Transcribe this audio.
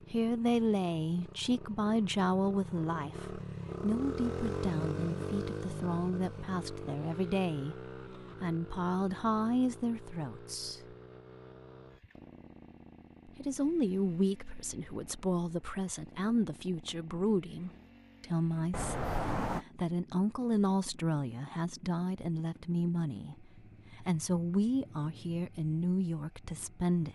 Here they lay, cheek by jowl with life, no deeper down than feet of the throng that passed there every day, and piled high as their throats. It is only a weak person who would spoil the present and the future brooding. Tell my son that an uncle in Australia has died and left me money, and so we are here in New York to spend it.